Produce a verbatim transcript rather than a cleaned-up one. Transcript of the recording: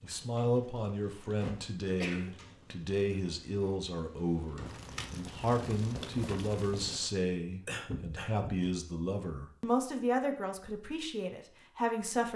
Smile upon your friend today, today his ills are over. And hearken to the lover's say, and happy is the lover. Most of the other girls could appreciate it, having suffered